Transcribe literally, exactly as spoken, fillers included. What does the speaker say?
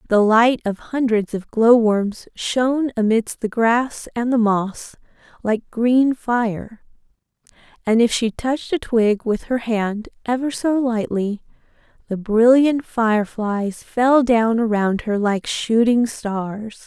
The light of hundreds of glowworms shone amidst the grass and the moss like green fire. And if she touched a twig with her hand ever so lightly, the brilliant fireflies fell down around her like shooting stars.